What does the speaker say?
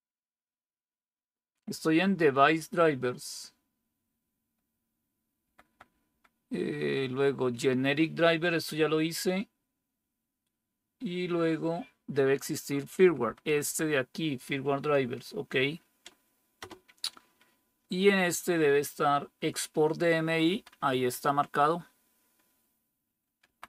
Estoy en Device Drivers. Luego Generic Driver, esto ya lo hice. Y luego debe existir Firmware. Este de aquí, Firmware Drivers, ok. Y en este debe estar Export DMI, ahí está marcado.